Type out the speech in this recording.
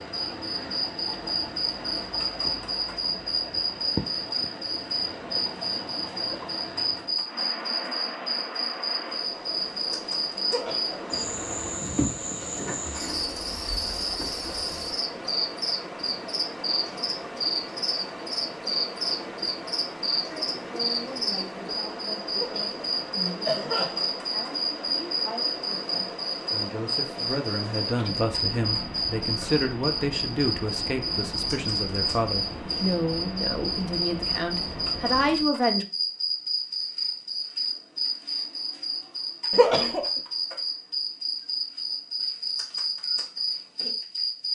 Joseph's brethren had done thus to him, they considered what they should do to escape the suspicions of their father. No, no, continued the Count. Had I to avenge...